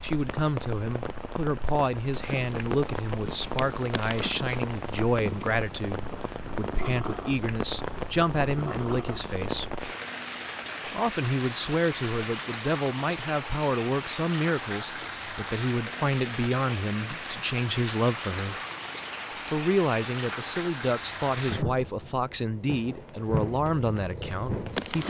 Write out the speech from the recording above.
She would come to him, put her paw in his hand, and look at him with sparkling eyes shining with joy and gratitude, would pant with eagerness, jump at him, and lick his face. Often he would swear to her that the devil might have power to work some miracles, but that he would find it beyond him to change his love for her. For realizing that the silly ducks thought his wife a fox indeed, and were alarmed on that account, he